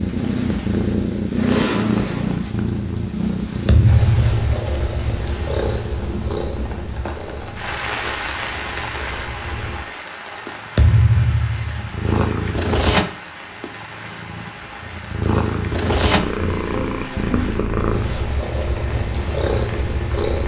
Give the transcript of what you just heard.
(no speech)